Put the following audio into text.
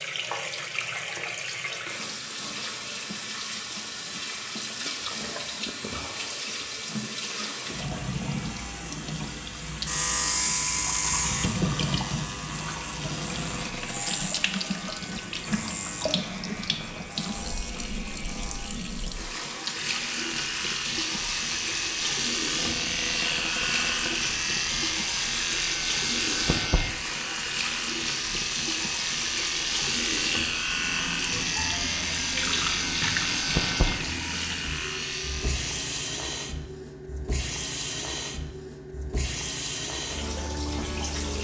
(no speech)